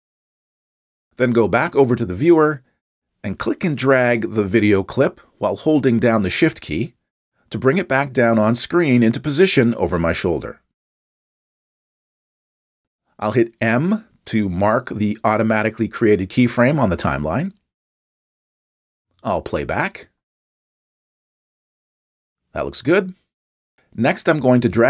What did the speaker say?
Then go back over to the viewer and click and drag the video clip while holding down the Shift key to bring it back down on screen into position over my shoulder. I'll hit M to mark the automatically created keyframe on the timeline. I'll play back. That looks good. Next, I'm going to drag